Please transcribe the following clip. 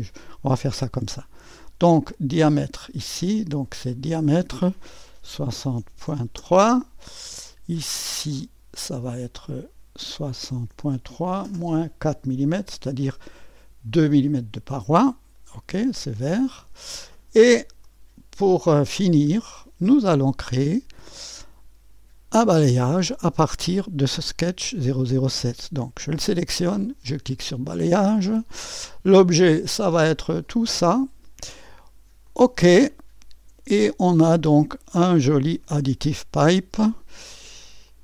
On va faire ça comme ça. Donc diamètre ici, donc c'est diamètre 60.3. Ici, ça va être 60.3 moins 4 mm, c'est-à-dire 2 mm de paroi. Ok, c'est vert. Et pour finir, nous allons créer un balayage à partir de ce sketch 007. Donc je le sélectionne, je clique sur balayage. L'objet, ça va être tout ça. OK. Et on a donc un joli additive pipe